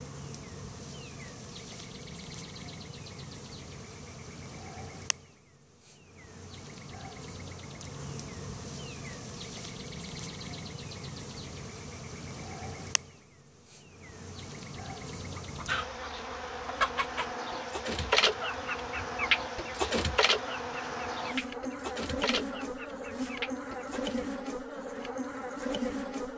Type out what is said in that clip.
(no speech)